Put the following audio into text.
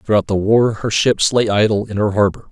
Throughout the war, her ships lay idle in her harbor.